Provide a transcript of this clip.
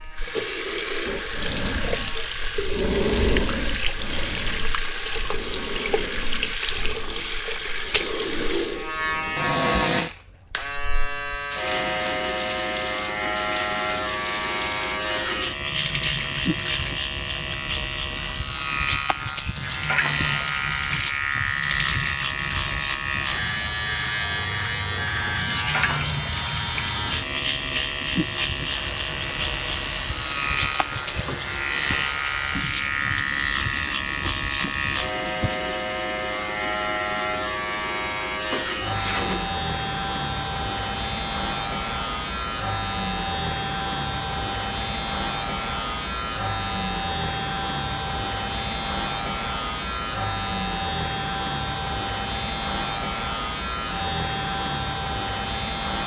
(no speech)